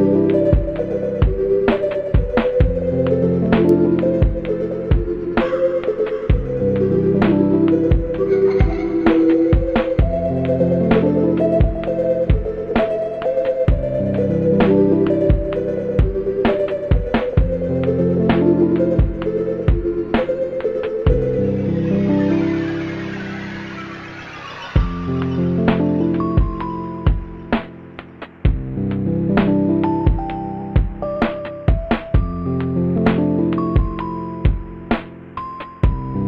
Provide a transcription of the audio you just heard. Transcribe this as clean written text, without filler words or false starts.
(no speech)